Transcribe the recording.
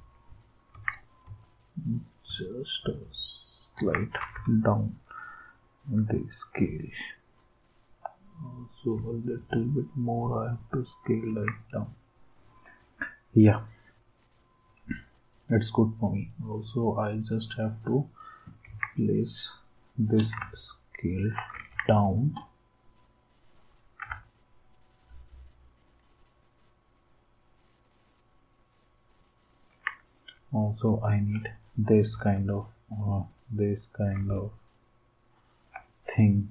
just a slight down in the scale. So a little bit more I have to scale that down. Yeah, it's good for me. Also I just have to place this scale down also. I need this kind of thing